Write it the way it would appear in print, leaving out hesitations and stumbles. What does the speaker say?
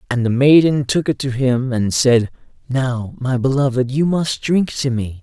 And the maiden took it to him and said, "Now, my beloved, you must drink to me."